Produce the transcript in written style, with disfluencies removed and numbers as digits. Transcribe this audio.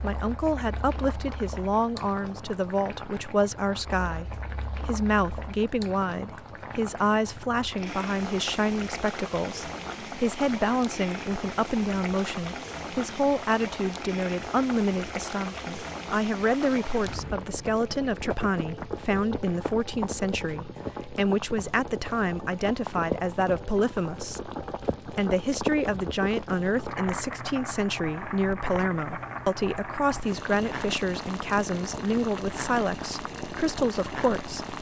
My uncle had uplifted his long arms to the vault which was our sky, his mouth gaping wide, his eyes flashing behind his shining spectacles, his head balancing with an up and down motion. His whole attitude denoted unlimited astonishment. I have read the reports of the skeleton of Trapani, found in the 14th century, and which was at the time identified as that of Polyphemus, and the history of the giant unearthed in the 16th century near Palermo. Across these granite fissures and chasms mingled with silex, crystals of quartz,